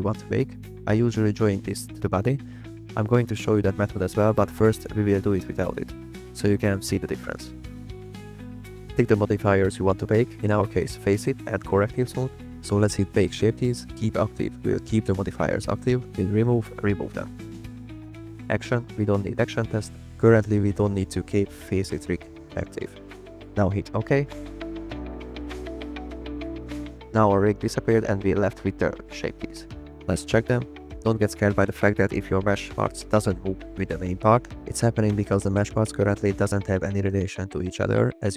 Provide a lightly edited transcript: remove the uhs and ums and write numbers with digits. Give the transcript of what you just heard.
want to bake. I usually join this to the body. I'm going to show you that method as well, but first we will do it without it, so you can see the difference. Take the modifiers you want to bake, in our case Faceit and Corrective Zone. So let's hit Bake Shape Keys, keep active, we'll keep the modifiers active, we'll remove them. Action, we don't need action test, currently we don't need to keep Faceit Rig active. Now hit OK. Now our rig disappeared and we're left with the shape keys. Let's check them. Don't get scared by the fact that if your mesh parts doesn't move with the main part. It's happening because the mesh parts currently doesn't have any relation to each other, as